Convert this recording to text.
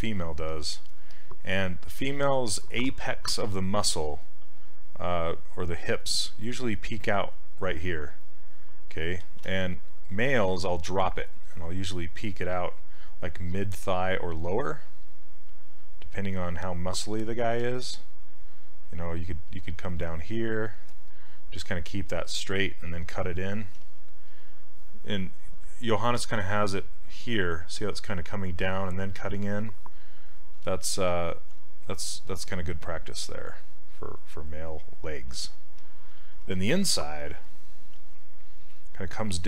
female does. And the female's apex of the muscle, or the hips, usually peek out right here. Okay, and males, I'll drop it, and I'll usually peek it out like mid-thigh or lower, depending on how muscly the guy is. You know, you could come down here, just kind of keep that straight, and then cut it in. And Johannes kind of has it here. See how it's kind of coming down and then cutting in. That's kind of good practice there for male legs. Then the inside kind of comes